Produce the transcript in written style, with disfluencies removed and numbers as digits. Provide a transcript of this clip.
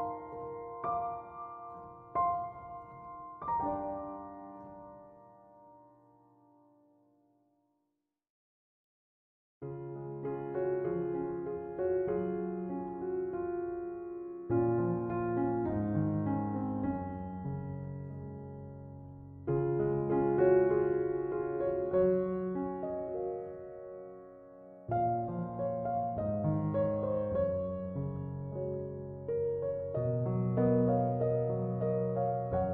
(no speech)